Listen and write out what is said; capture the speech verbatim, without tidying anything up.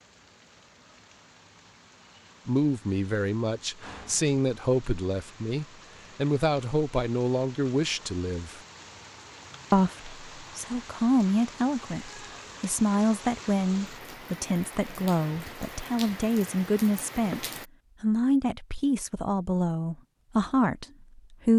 moved me very much, seeing that hope had left me, and without hope I no longer wished to live. Soft, so calm yet eloquent, the smiles that win, the tints that glow, that tell of days in goodness spent, a mind at peace with all below, a heart